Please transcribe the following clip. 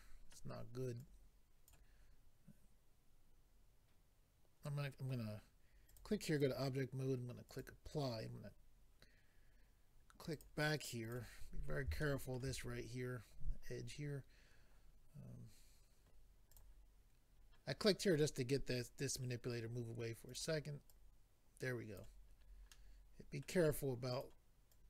It's not good. I'm gonna click here, go to object mode. I'm gonna click apply. I'm gonna click back here. Be very careful of this right here, edge here. I clicked here just to get this manipulator move away for a second. There we go. Be careful about